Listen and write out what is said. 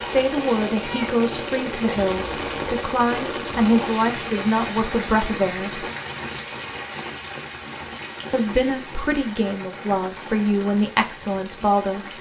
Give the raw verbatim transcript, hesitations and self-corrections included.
Say the word and he goes free to the hills. Decline, and his life is not worth a breath of air. Has been a pretty game of love for you and the excellent Baldos.